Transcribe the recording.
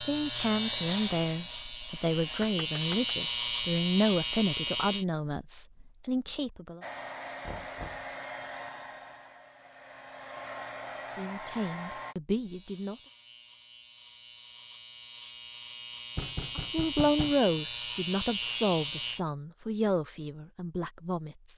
They encamped here and there, but they were grave and religious, bearing no affinity to other nomads, and incapable of being tamed. The bee did not. A full-blown rose did not absolve the sun for yellow fever and black vomit.